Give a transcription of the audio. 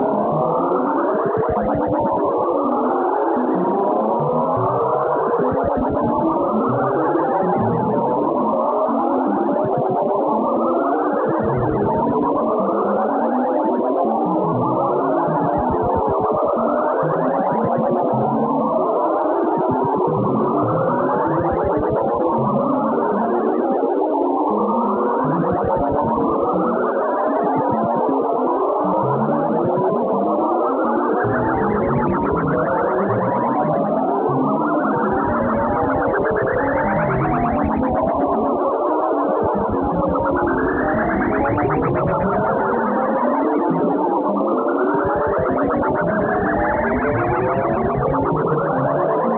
(no speech)